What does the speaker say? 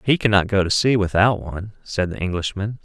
"He cannot go to sea without one," said the Englishman.